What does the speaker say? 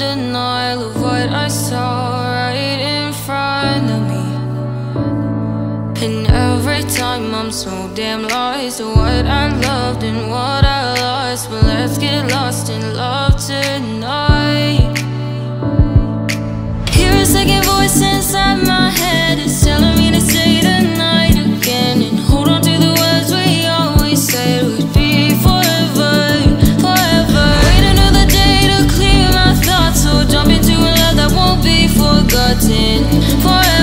Denial of what I saw right in front of me. And every time I'm so damn lost to what I loved and what I lost. But let's get lost in love tonight. Hear a second voice inside my head, it's telling me to stay tonight again, and hold on to the words we always said would be forever, forever. Wait another day to clear my thoughts, so jump into a love that won't be forgotten forever.